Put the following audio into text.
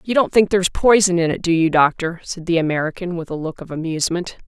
"You don't think there's poison in it, do you, Doctor?" said the American with a look of amusement.